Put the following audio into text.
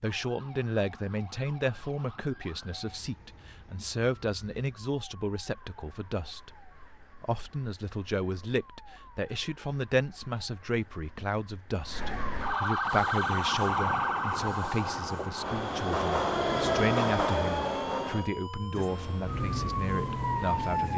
Though shortened in leg, they maintained their former copiousness of seat, and served as an inexhaustible receptacle for dust. Often, as little Joe was licked, there issued from the dense mass of drapery clouds of dust. He looked back over his shoulder and saw the faces of the school children straining after him through the open door from their places near it. "Enough out of